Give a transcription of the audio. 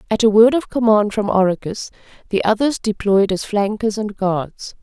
At a word of command from Oricus, the others deployed as flankers and guards.